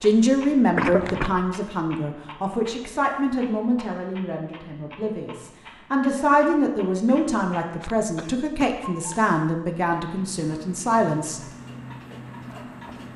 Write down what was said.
Ginger remembered the pangs of hunger, of which excitement had momentarily rendered him oblivious, and deciding that there was no time like the present, took a cake from the stand and began to consume it in silence.